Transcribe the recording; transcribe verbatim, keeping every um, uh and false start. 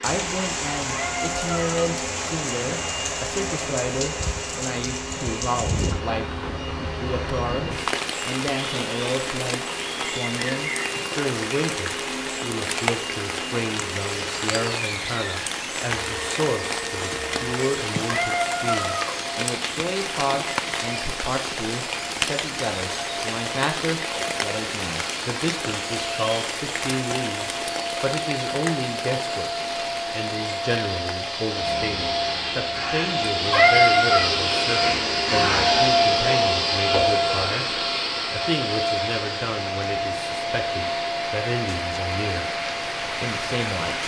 I've been an itinerant singer, a circus rider, when I used to vow, like do a tour and dance on a road like wandering. During winter, we must look to the springs down the Sierra Ventana as the source for the pure and winter streams, in which chili pods and park pools set together, going faster, better than The distance is called fifteen leagues, but it is only guesswork, and is generally overstated. The danger was very little or certain, when my two companions made a good fire, a thing which is never done when it is suspected that Indians are near. In the same light.